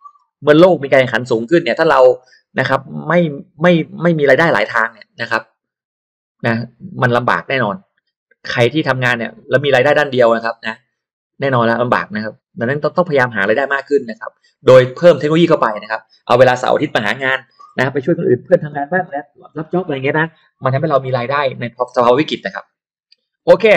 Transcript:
เมื่อโลกมีการแข่งขันสูงขึ้นเนี่ยถ้าเรานะครับไม่มีรายได้หลายทางเนี่ยนะครับนะมันลำบากแน่นอนใครที่ทำงานเนี่ยแล้วมีรายได้ด้านเดียวนะครับนะแน่นอนแล้วลำบากนะครับดังนั้นต้องพยายามหารายได้มากขึ้นนะครับโดยเพิ่มเทคโนโลยีเข้าไปนะครับเอาเวลาเสาร์อาทิตย์มาหางานนะไปช่วยคนอื่นเพื่อนทำงานบ้างนะรับจ็อบอะไรเงี้ยนะมันทำให้เรามีรายได้ในภาวะวิกฤตนะครับโอเค